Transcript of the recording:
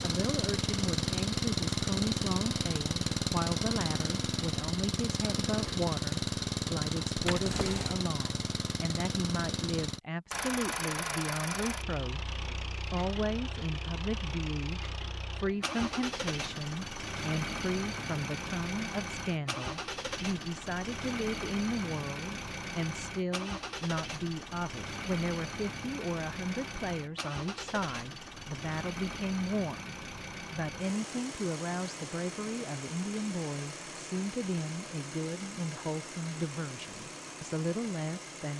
A little urchin would hang to his pony's long tail, while the latter, with only his head above water, glided sportively along, and that he might live absolutely beyond reproach, always in public view, free from temptation, and free from the tongue of scandal, he decided to live in the world and still not be of it. When there were 50 or 100 players on each side, the battle became warm, but anything to arouse the bravery of the Indian boys seemed to them a good and wholesome diversion. It was a little less than